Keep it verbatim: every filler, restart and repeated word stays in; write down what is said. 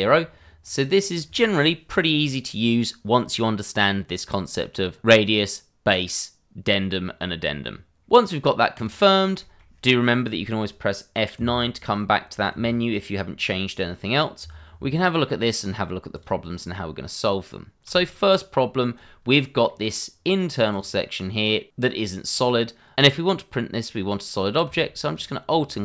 zero. So this is generally pretty easy to use once you understand this concept of radius, base, dendum and addendum. Once we've got that confirmed, do remember that you can always press F nine to come back to that menu if you haven't changed anything else. We can have a look at this and have a look at the problems and how we're going to solve them. So first problem, we've got this internal section here that isn't solid, and if we want to print this, we want a solid object, so I'm just going to Alt and